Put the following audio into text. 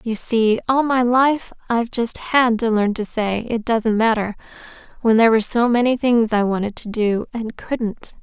You see, all my life, I've just had to learn to say it doesn't matter when there were so many things I wanted to do and couldn't.